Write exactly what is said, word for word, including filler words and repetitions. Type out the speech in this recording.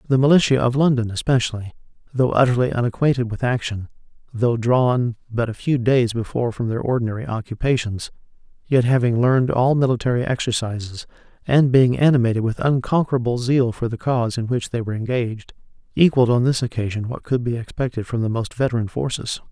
The militia of London especially, though utterly unacquainted with action, though drawn but a few days before from their ordinary occupations, yet having learned all military exercises, and being animated with unconquerable zeal for the cause in which they were engaged, equalled on this occasion what could be expected from the most veteran forces.